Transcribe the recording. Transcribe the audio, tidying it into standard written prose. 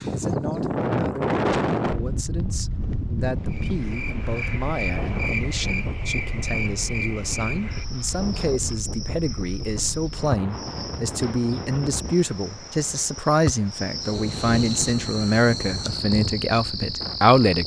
Is it not a matter of coincidence that the P in both Maya and Phoenician should contain a singular sign? In some cases, the pedigree is so plain as to be indisputable. It is a surprising fact that we find in Central America a phonetic alphabet. Our letter